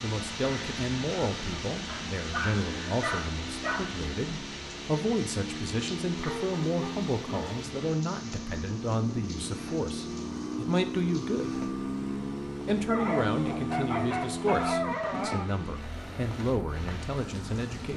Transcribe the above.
The most delicate and moral people, they are generally also the most cultivated, avoid such positions and prefer more humble callings that are not dependent on the use of force. It might do you good. And turning around, he continued his discourse. It's in number, and lower in intelligence and education.